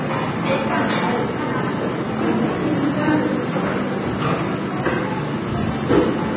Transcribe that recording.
(no speech)